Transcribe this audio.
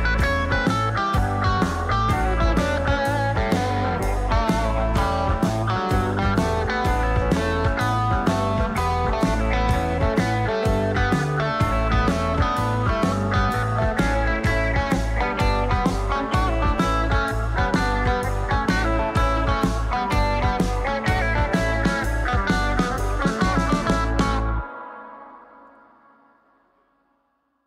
(no speech)